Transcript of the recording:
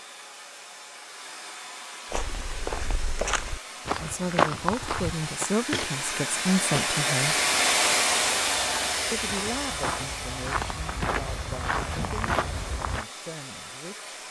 And so they were both put into silver caskets and sent to her. It would be elaborate information about the sermon, which